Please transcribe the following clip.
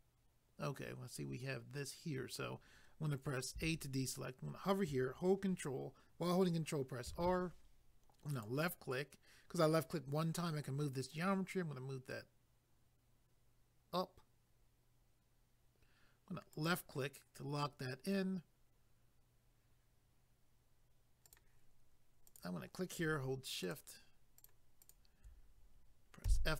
Okay, let's see, we have this here. So I'm going to press A to deselect. I'm going to hover here, hold Control. While holding Control, press R. Now left click. Because I left click one time, I can move this geometry. I'm going to move that up. I'm going to left click to lock that in. I'm going to click here, hold Shift, press